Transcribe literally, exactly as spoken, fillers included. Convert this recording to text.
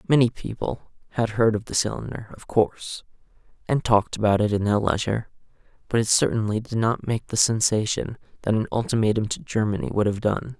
Many people had heard of the cylinder, of course, and talked about it in their leisure, but it certainly did not make the sensation that an ultimatum to Germany would have done.